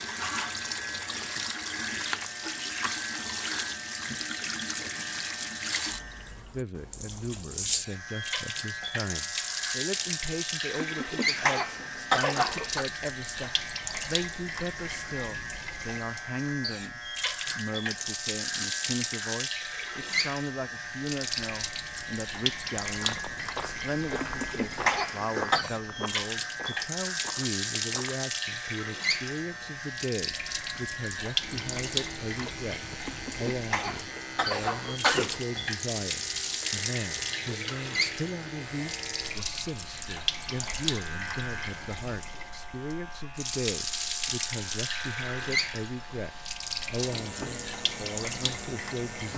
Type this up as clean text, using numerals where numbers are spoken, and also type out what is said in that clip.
Vivid and numerous than just of his time. They leaped impatiently over the people's heads, standing tiptoe at every step. "They do better still. They are hanging them," murmured Fouquet in a sinister voice, which sounded like a funeral knell in that rich gallery, splendid with pictures, flowers, velvet and gold. The child's dream is a reaction to an experience of the day which has left behind it a regret, a longing, or an unfulfilled desire. The man, his name still out of reach, was sinister, impure, and dark at the heart. Experience of the day which has left behind it a regret, a longing, or an unfulfilled desire.